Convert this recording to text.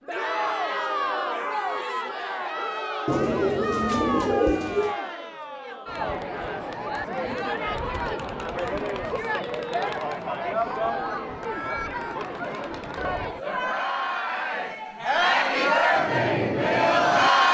(no speech)